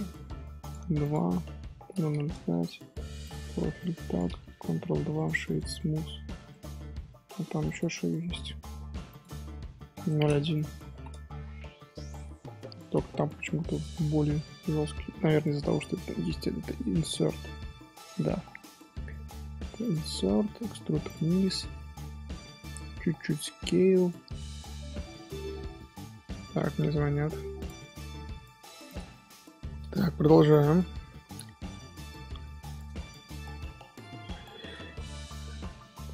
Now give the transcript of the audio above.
2, 0.05, профиль так, Ctrl-2, Shade Smooth. А там еще что есть? 0.1. Только там почему-то более жесткий. Наверное, из-за того, что это есть это Insert. Да. Insert, Extrude вниз. Чуть-чуть Scale. Так, мне звонят. Так, продолжаем.